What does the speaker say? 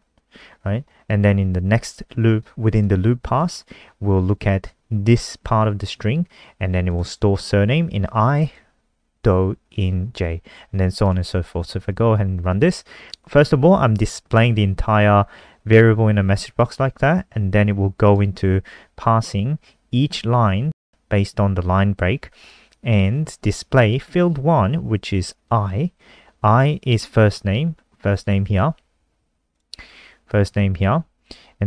right? And then in the next loop, within the loop pass, we'll look at this part of the string, and then it will store surname in I, do in J, and then so on and so forth. So if I go ahead and run this, first of all, I'm displaying the entire variable in a message box like that, and then it will go into parsing each line based on the line break and display field 1, which is I. I is first name here, and